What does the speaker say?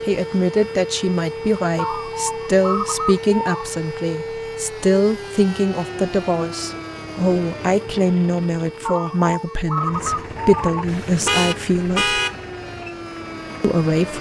He admitted that she might be right, still speaking absently, still thinking of the divorce. "Oh, I claim no merit for my repentance, bitterly as I feel it." Away